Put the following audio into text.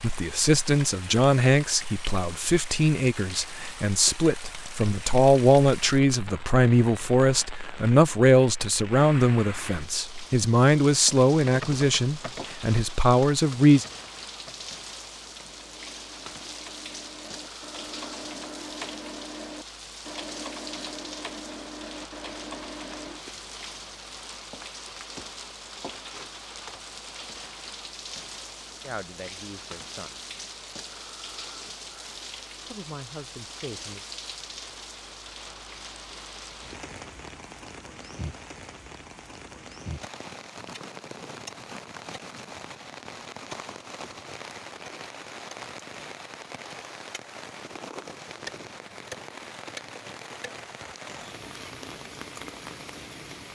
With the assistance of John Hanks, he plowed 15 acres and split, from the tall walnut trees of the primeval forest, enough rails to surround them with a fence. His mind was slow in acquisition, and his powers of reason doubted that he was their son. What would my husband say to me?